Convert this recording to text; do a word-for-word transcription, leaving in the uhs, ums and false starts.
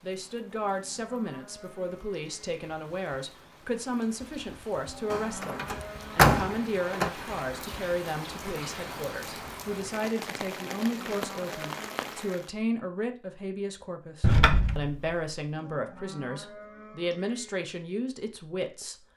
They stood guard several minutes before the police, taken unawares, could summon sufficient force to arrest them, and commandeer enough cars to carry them to police headquarters, who decided to take the only course open to obtain a writ of habeas corpus. An embarrassing number of prisoners, the administration used its wits